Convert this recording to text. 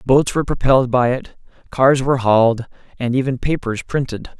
Boats were propelled by it, cars were hauled, and even papers printed.